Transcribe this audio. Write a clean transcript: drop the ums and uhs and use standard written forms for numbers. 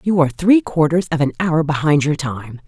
You are 3/4 of an hour behind your time.